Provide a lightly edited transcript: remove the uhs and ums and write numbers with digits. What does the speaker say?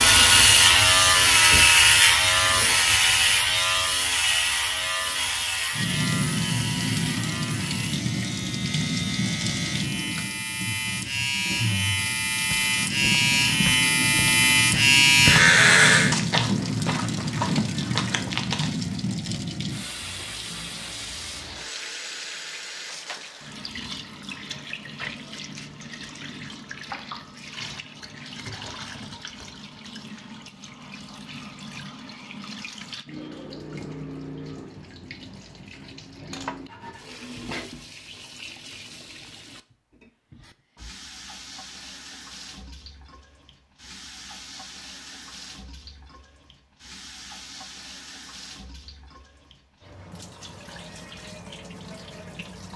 (no speech)